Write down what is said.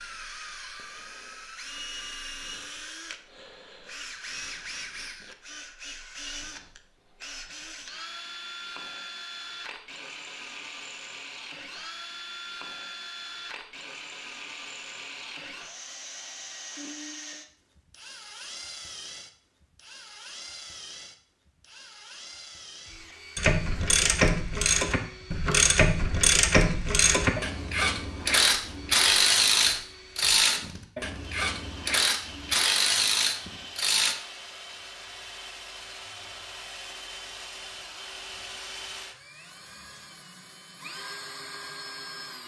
(no speech)